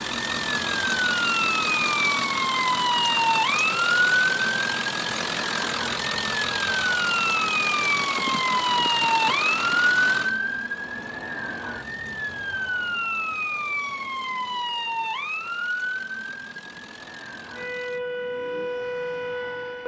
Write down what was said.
(no speech)